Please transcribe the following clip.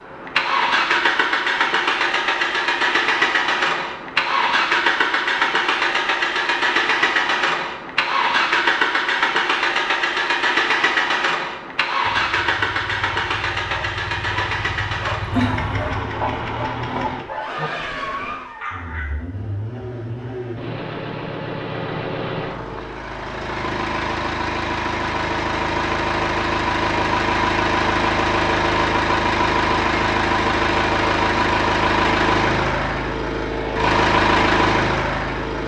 (no speech)